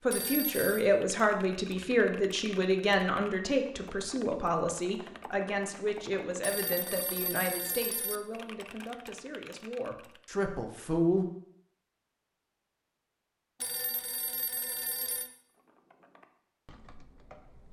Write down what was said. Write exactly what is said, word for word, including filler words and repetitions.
For the future, it was hardly to be feared that she would again undertake to pursue a policy against which it was evident that the United States were willing to conduct a serious war. Triple fool.